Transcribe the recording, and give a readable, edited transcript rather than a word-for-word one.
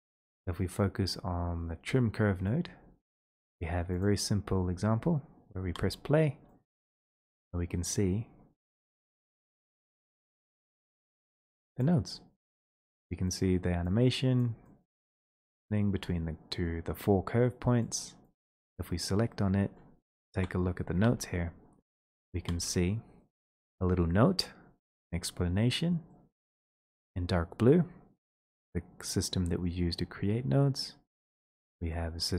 If we focus on the trim curve node, we have a very simple example where we press play and we can see the nodes. We can see the animation thing between the 4 curve points. If we select on it, take a look at the notes here, we can see a little note, explanation in dark blue, the system that we use to create nodes. We have